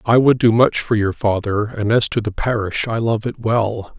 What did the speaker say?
I would do much for your father, and as to the parish, I love it well.